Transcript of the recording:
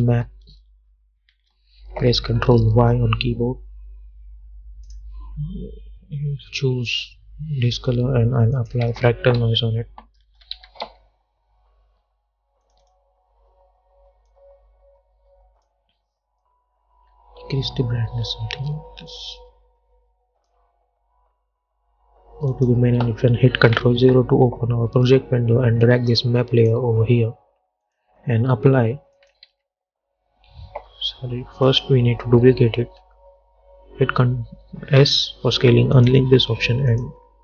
Mac. Press Ctrl Y on keyboard. Choose this color and I'll apply fractal noise on it. Increase the brightness, something like this. Go to the main and hit Ctrl+0 to open our project window and drag this map layer over here and apply. First we need to duplicate it. Hit S for scaling, unlink this option and